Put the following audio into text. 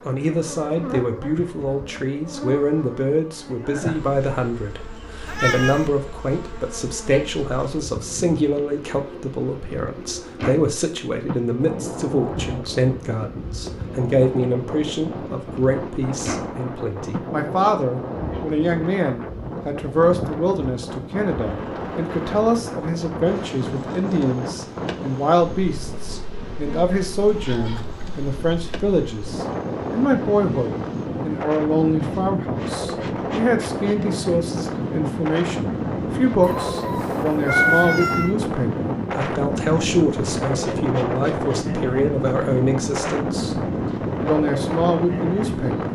On either side there were beautiful old trees wherein the birds were busy by the hundred, and a number of quaint but substantial houses of singularly comfortable appearance. They were situated in the midst of orchards and gardens, and gave me an impression of great peace and plenty. My father, when a young man, had traversed the wilderness to Canada, and could tell us of his adventures with Indians and wild beasts, and of his sojourn in the French villages. In my boyhood, in our lonely farmhouse, we had scanty sources of information, few books, only a small weekly newspaper. I felt how short a space of human life was the period of our own existence. Only a small weekly newspaper.